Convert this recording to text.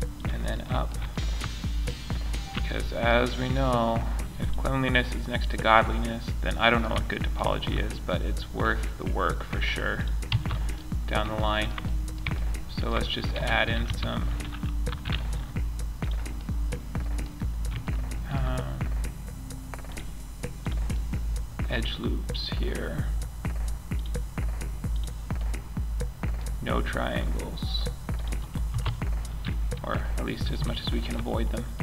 and then up. Because as we know, if cleanliness is next to godliness, then I don't know what good topology is, but it's worth the work for sure down the line. So let's just add in some edge loops here. No triangles, or at least as much as we can avoid them.